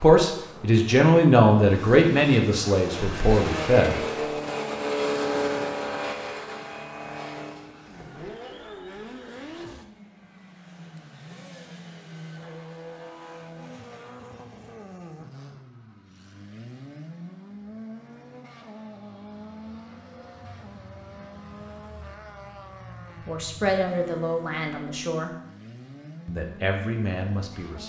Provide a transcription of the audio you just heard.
Of course, it is generally known that a great many of the slaves were poorly fed. Or spread under the low land on the shore. That every man must be responsible